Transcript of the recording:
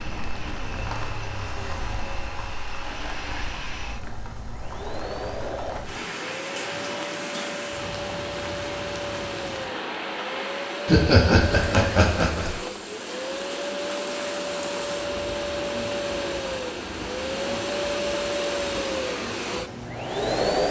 (no speech)